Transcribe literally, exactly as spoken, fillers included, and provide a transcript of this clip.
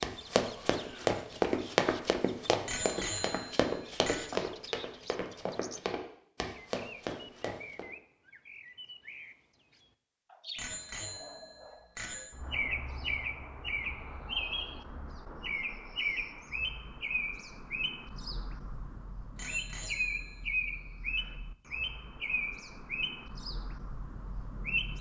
(no speech)